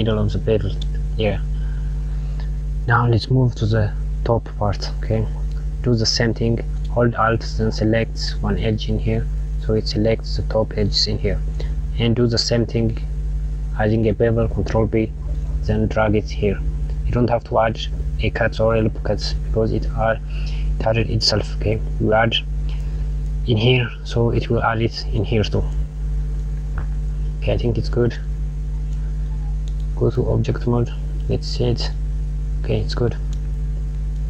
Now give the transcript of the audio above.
middle of the table. Yeah. Now let's move to the top part. Okay, do the same thing. Hold Alt, then select one edge in here, so it selects the top edges in here, and do the same thing, adding a bevel, Control B, then drag it here. You don't have to add a cut or a loop cuts because it added itself. Okay, you add in here, so it will add it in here too. Okay, I think it's good. Go to object mode, let's see it. Okay, it's good.